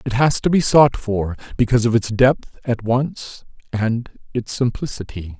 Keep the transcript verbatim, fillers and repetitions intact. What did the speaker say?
It has to be sought for because of its depth at once and its simplicity.